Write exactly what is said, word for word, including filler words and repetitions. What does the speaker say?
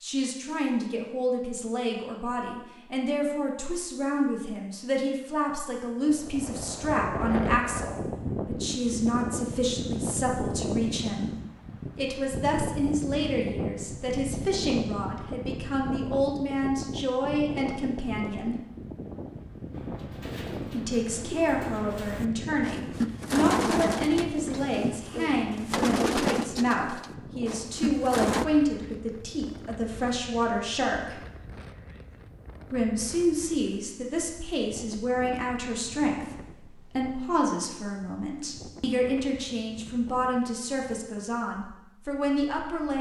She is trying to get hold of his leg or body, and therefore twists round with him so that he flaps like a loose piece of strap on an axle, but she is not sufficiently supple to reach him. It was thus in his later years that his fishing rod had become the old man's joy and companion. He takes care, however, in turning, not to let any of his legs hang in front of the pike's mouth. He is too well acquainted with the teeth of the freshwater shark. Grim soon sees that this pace is wearing out her strength, and pauses for a moment. Eager interchange from bottom to surface goes on, for when the upper leg